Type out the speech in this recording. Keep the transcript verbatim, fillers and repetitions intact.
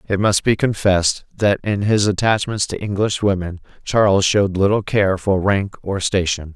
It must be confessed that in his attachments to English women, Charles showed little care for rank or station.